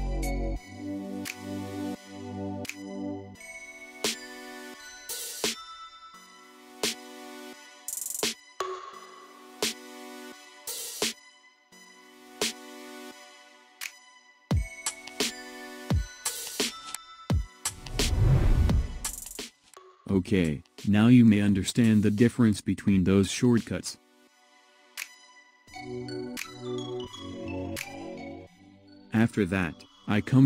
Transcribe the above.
Okay, now you may understand the difference between those shortcuts. After that, I come